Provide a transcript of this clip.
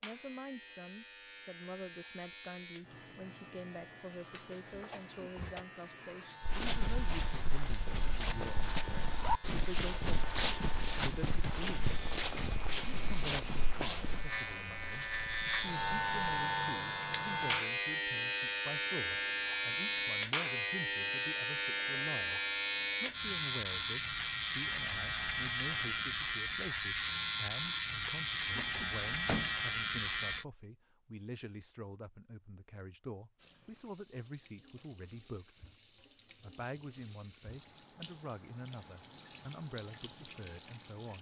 "Never mind, son," said Mother De Smet kindly, when she came back for her potatoes and saw his downcast face. "Wouldn't it make you indifferent if you were on the track? They don't want you. They don't think anything of you. You've come when I should have come, if possible, among them. You reduce your money, too, endeavouring to obtain seats by fraud, and each one more than hinted that the other 6 were liars. Not being aware of this, she and I made no haste to secure places, and, in consequence, when, having finished our coffee, we leisurely strolled up and opened the carriage door, we saw that every seat was already booked. A bag was in one space, and a rug in another, an umbrella booked a third, and so on.